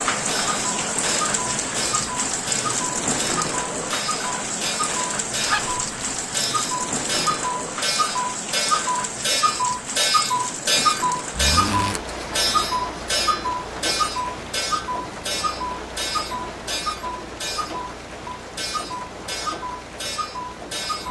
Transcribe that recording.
(no speech)